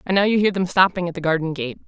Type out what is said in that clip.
And now you hear them stopping at the garden gate.